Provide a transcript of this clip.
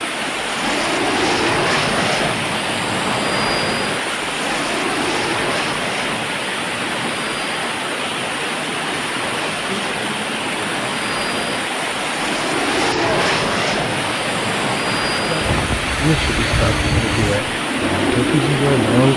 This should be starting to do it. This is your nose.